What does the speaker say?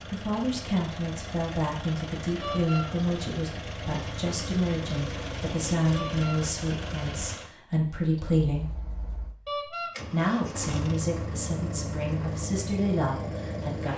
The father's countenance fell back into the deep gloom from which it was but just emerging at the sound of Mary's sweet voice and pretty pleading. Now it seemed as if the sudden spring of sisterly love had gushed